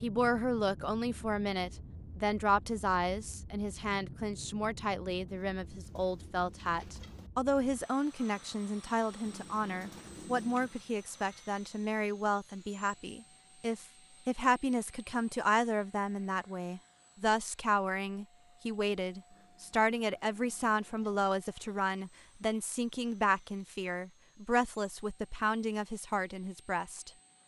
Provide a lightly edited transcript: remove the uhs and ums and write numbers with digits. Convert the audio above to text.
He bore her look only for a minute, then dropped his eyes, and his hand clenched more tightly the rim of his old felt hat. Although his own connections entitled him to honor, what more could he expect than to marry wealth and be happy, if happiness could come to either of them in that way? Thus cowering, he waited, starting at every sound from below as if to run, then sinking back in fear, breathless with the pounding of his heart in his breast.